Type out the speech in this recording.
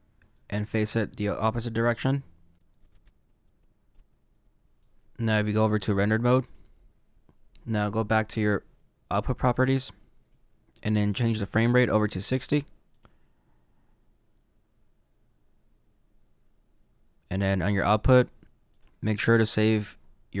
and face it the opposite direction. Now if you go over to rendered mode, now go back to your output properties and then change the frame rate over to 60. And then on your output, make sure to save